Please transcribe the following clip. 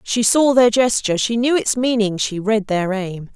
She saw their gesture, she knew its meaning, she read their aim.